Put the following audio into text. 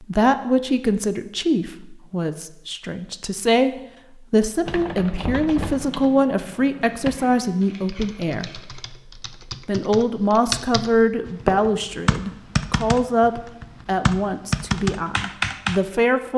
That which he considered chief was, strange to say, the simple and purely physical one of free exercise in the open air. An old moss-covered balustrade calls up at once to the eye the fair